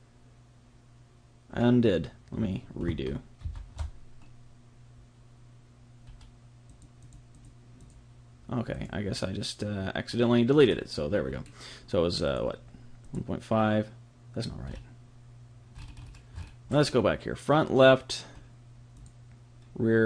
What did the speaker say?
I undid. Let me redo. Okay, I guess I just accidentally deleted it. So there we go. So it was, what, 1.5? That's not right. Let's go back here. Front, left, rear.